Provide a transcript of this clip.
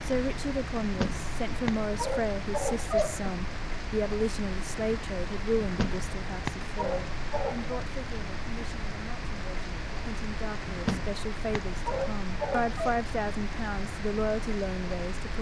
Sir Richard O'Connor sent for Maurice Frere, his sister's son. The abolition of the slave trade had ruined the Bristol House of Frere, and brought for him a commission of the Marching Regiment, hinting darkly of special favours to come. He tried £5,000 to the loyalty loan raised to